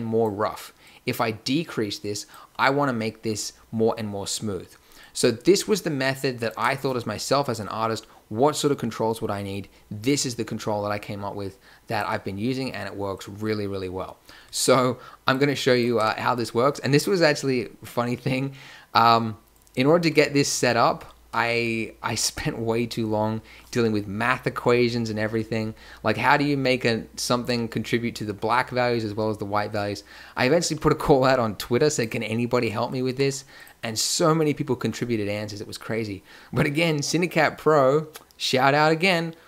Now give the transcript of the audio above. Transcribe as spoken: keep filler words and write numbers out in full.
more rough. If I decrease this, I want to make this more and more smooth. So this was the method that I thought as myself as an artist, what sort of controls would I need? This is the control that I came up with that I've been using, and it works really, really well. So I'm going to show you uh, how this works. And this was actually a funny thing. Um, in order to get this set up, I, I spent way too long dealing with math equations and everything. Like, how do you make a, something contribute to the black values as well as the white values? I eventually put a call out on Twitter, said, can anybody help me with this? And so many people contributed answers, it was crazy. But again, Cinecat Pro, shout out again,